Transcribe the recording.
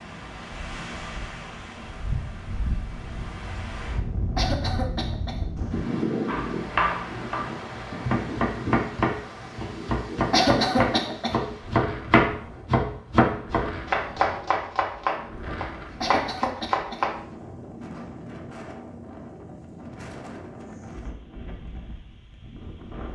(no speech)